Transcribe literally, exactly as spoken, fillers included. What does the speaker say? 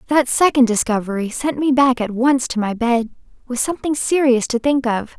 That second discovery sent me back at once to my bed, with something serious to think of.